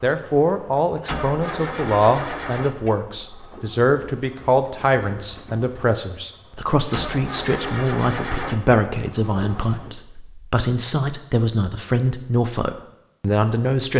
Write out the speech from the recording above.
Therefore all exponents of the law and of works deserve to be called tyrants and oppressors. Across the street stretched more rifle pits and barricades of iron pipes, but in sight there was neither friend nor foe. Then under no stress